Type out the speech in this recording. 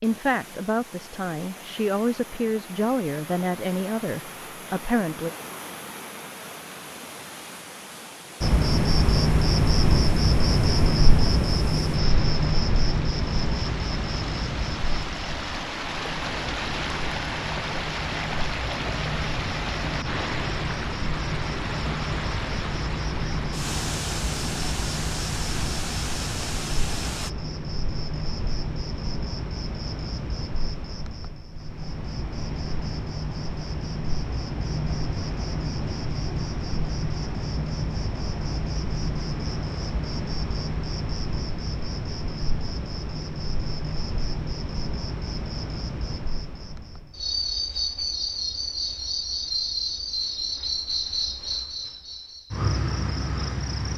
In fact, about this time, she always appears jollier than at any other, apparently.